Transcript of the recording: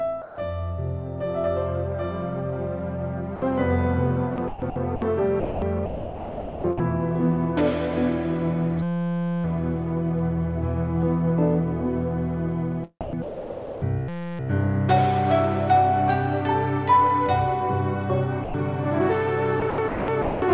(no speech)